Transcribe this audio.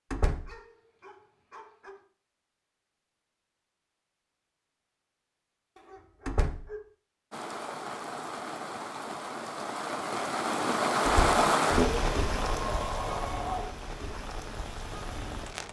(no speech)